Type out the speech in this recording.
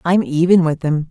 I'm even with them.